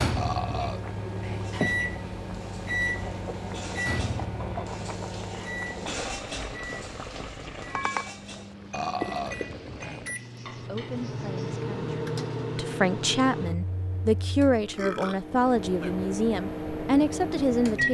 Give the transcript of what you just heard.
Frank Chapman, the curator of ornithology of the museum, and accepted his invitation.